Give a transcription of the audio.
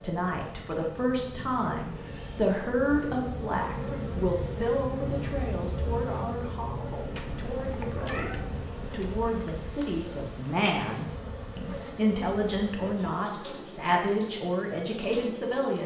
Tonight, for the first time, the herd of black will spill over the trails toward our hall, toward the road, toward the cities of man. Intelligent or not, savage or educated civilian,